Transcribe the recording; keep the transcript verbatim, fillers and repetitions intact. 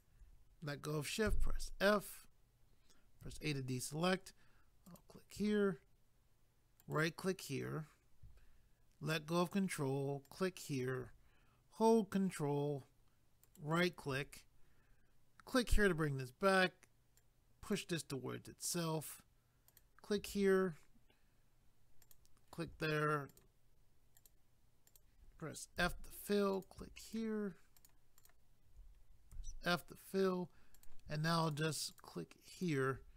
let go of Shift, press F, press A to deselect. I'll click here, right click here, let go of Control, click here, hold Control, right click, click here to bring this back, push this towards itself, click here, click there, press F to fill, click here, press F to fill, and now just click here